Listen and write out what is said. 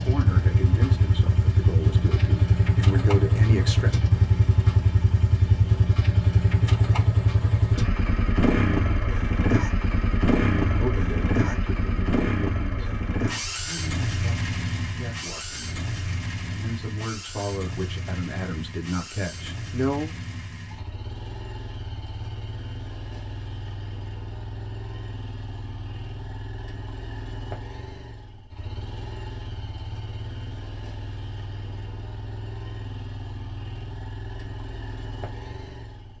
Horner had convinced himself that the goal was good, and would go to any extremity. And some words followed which Adam Adams did not catch. No.